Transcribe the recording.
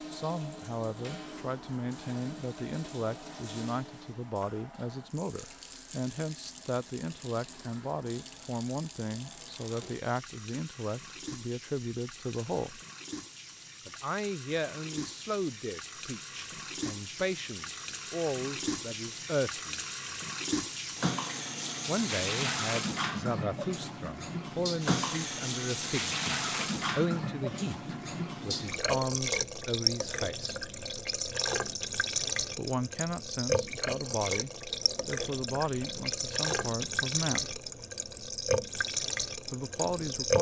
Some, however, tried to maintain that the intellect is united to the body as its motor, and hence that the intellect and body form one thing, so that the act of the intellect should be attributed to the whole. But I hear only slow death preached, and patience all that is earthly. One day had Zarathustra fallen asleep under a fig tree, owing to the heat, with his arms over his face. But one cannot sense without a body, therefore the body must be some part of man. Of the qualities required